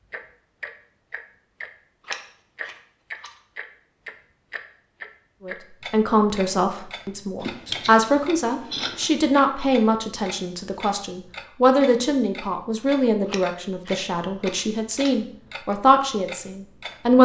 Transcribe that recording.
And calmed herself once more. As for Cosette, she did not pay much attention to the question whether the chimney pot was really in the direction of the shadow which she had seen, or thought she had seen, and